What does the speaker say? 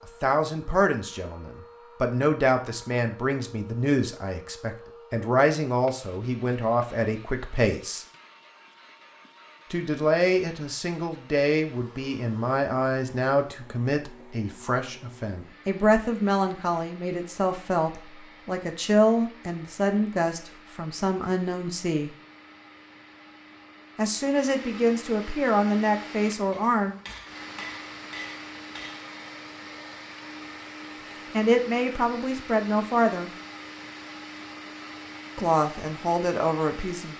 1,000 pardons, gentlemen, but no doubt this man brings me the news I expected." And rising also, he went off at a quick pace. To delay it a single day would be in my eyes now to commit a fresh offense. A breath of melancholy made itself felt, like a chill and sudden gust from some unknown sea. As soon as it begins to appear on the neck, face, or arm, and it may probably spread no farther. Cloth and hold it over a piece of